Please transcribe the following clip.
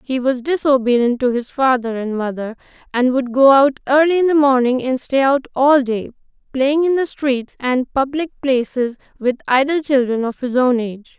He was disobedient to his father and mother and would go out early in the morning and stay out all day, playing in the streets and public places with idle children of his own age.